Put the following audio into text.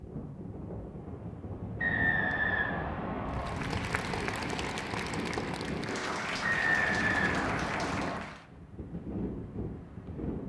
(no speech)